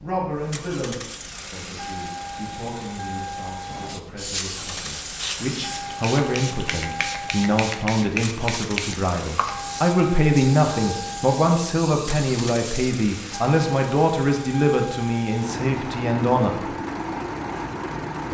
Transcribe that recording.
Robber and villain, fantasy, before King Lear sought to suppress his passion, which, however impotent, he now found it impossible to bridle. I will pay thee nothing, not 1 silver penny will I pay thee, unless my daughter is delivered to me in safety and honor.